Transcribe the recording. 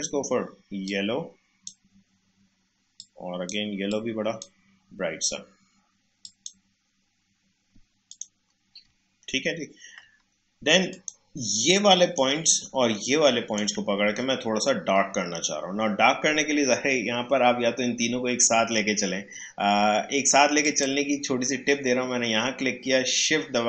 let's go for yellow, और again yellow भी बड़ा ब्राइट सा, ठीक है जी। देन ये वाले पॉइंट्स और ये वाले पॉइंट्स को पकड़ के मैं थोड़ा सा डार्क करना चाह रहा हूँ ना। डार्क करने के लिए ज़ाहिर यहाँ पर आप या तो इन तीनों को एक साथ लेके चलें। एक साथ लेके चलने की छोटी सी टिप दे रहा हूँ। मैंने यहाँ क्लिक किया, शिफ्ट दबा